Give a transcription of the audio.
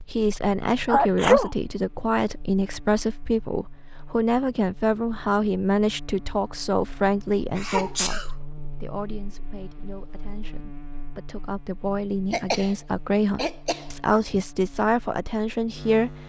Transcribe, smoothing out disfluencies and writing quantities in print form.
He is an actual curiosity to the quiet, inexpressive people who never can fathom how he managed to talk so frankly and so proud. The audience paid no attention, but took up the boy leaning against a greyhound. Out his desire for attention here